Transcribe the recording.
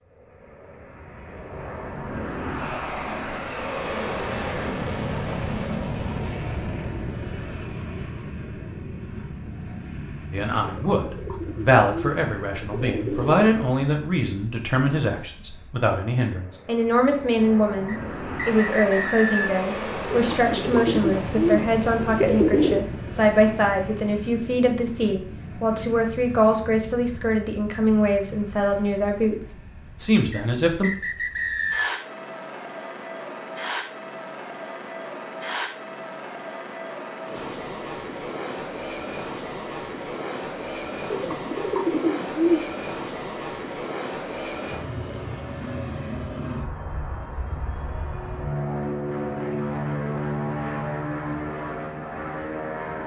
An I would, valid for every rational being, provided only that reason determined his actions without any hindrance. An enormous man and woman, it was early closing day, were stretched motionless with their heads on pocket handkerchiefs, side by side within a few feet of the sea, while 2 or 3 gulls gracefully skirted the incoming waves and settled near their boots. Seems then as if the...